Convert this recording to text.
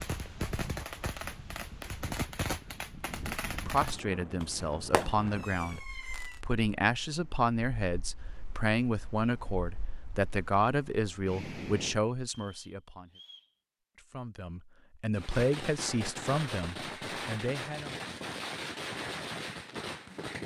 prostrated themselves upon the ground, putting ashes upon their heads, praying with one accord, that the God of Israel would show his mercy upon him. From them, and the plague had ceased from them, and they had